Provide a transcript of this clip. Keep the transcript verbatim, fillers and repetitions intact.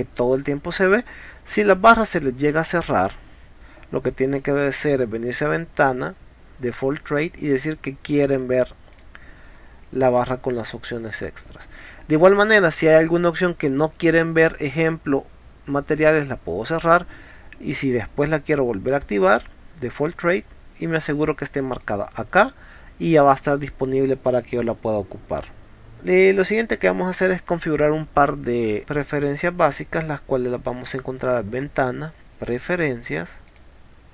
todo el tiempo se ve. Si la barra se les llega a cerrar, lo que tienen que hacer es venirse a ventana, default trade, y decir que quieren ver la barra con las opciones extras. De igual manera, si hay alguna opción que no quieren ver, ejemplo materiales, la puedo cerrar, y si después la quiero volver a activar, default trade, y me aseguro que esté marcada acá y ya va a estar disponible para que yo la pueda ocupar. Eh, lo siguiente que vamos a hacer es configurar un par de preferencias básicas, las cuales las vamos a encontrar en ventana, preferencias,